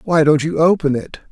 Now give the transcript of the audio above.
Why don't you open it?